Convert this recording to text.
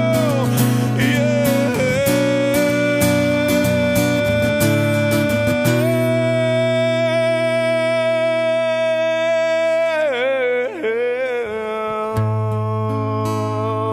(no speech)